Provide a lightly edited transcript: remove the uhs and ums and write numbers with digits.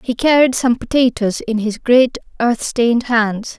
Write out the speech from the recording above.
He carried some potatoes in his great earth-stained hands.